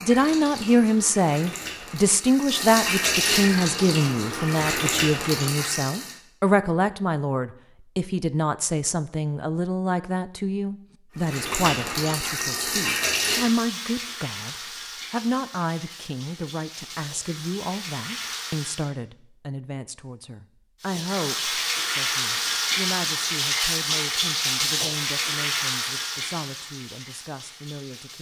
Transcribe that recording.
Did I not hear him say, "Distinguish that which the king has given you from that which you have given yourself"? Recollect, my lord, if he did not say something a little like that to you. That is quite a theatrical speech. Why, my good God, have not I, the king, the right to ask of you all that? He started and advanced towards her. I hope, said he, your majesty has paid no attention to the vain declamations which the solitude and disgust familiar to